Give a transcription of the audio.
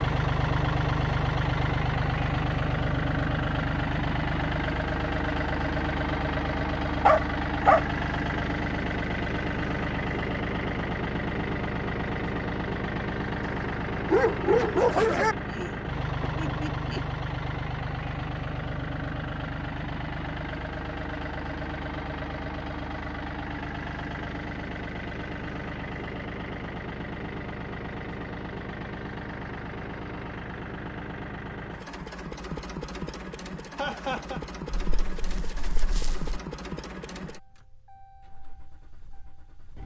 (no speech)